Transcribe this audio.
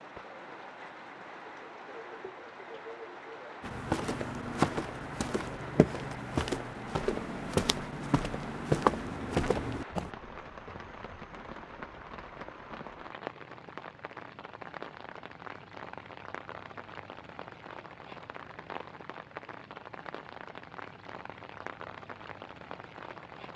(no speech)